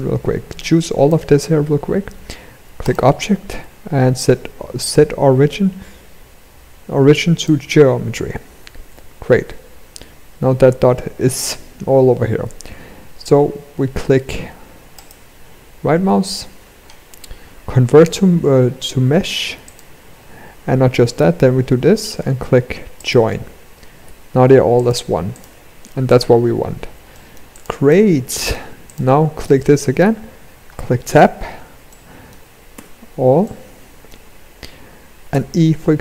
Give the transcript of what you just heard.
real quick. Choose all of this here real quick. Click Object and set origin to geometry. Great. Now that dot is all over here. So we click right mouse, convert to mesh, and not just that, then we do this and click join. Now they're all as one, and that's what we want. Great. Now click this again, click tab, all, and E for